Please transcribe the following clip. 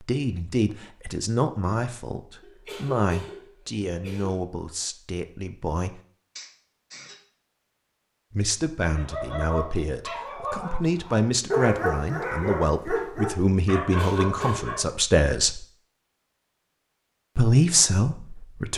Indeed, it is not my fault. My dear, noble, stately boy." Mr. Bounderby now appeared, accompanied by Mr. Gradgrind and the whelp, with whom he had been holding conference upstairs. "Believe so," returned